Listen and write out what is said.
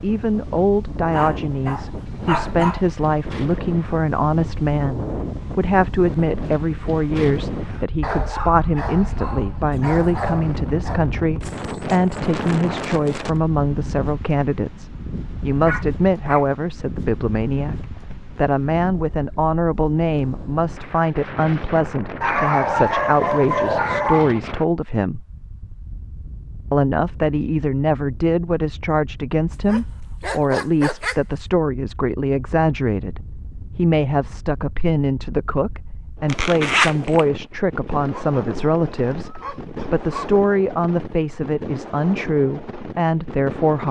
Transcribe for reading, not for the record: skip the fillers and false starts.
Even old Diogenes, who spent his life looking for an honest man, would have to admit every 4 years that he could spot him instantly by merely coming to this country and taking his choice from among the several candidates. "You must admit, however," said the Bibliomaniac, "that a man with an honorable name must find it unpleasant to have such outrageous stories told of him." Well enough that he either never did what is charged against him, or at least that the story is greatly exaggerated. He may have stuck a pin into the cook and played some boyish trick upon some of his relatives, but the story on the face of it is untrue and therefore